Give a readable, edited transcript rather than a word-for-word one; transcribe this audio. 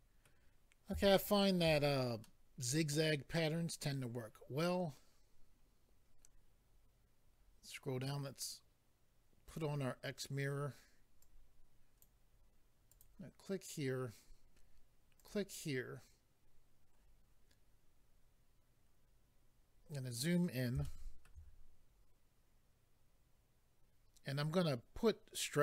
Okay, I find that zigzag patterns tend to work well. Scroll down, let's put on our X mirror. Now click here, I'm going to zoom in, and I'm going to put straight